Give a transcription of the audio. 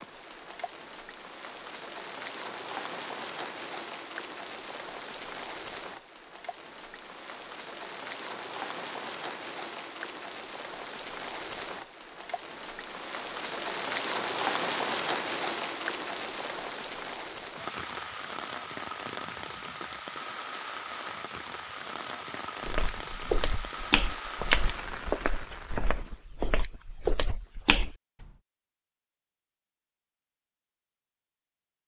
(no speech)